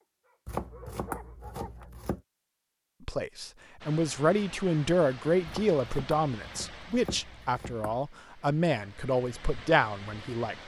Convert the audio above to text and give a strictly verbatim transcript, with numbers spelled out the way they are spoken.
place, and was ready to endure a great deal of predominance, which, after all, a man could always put down when he liked.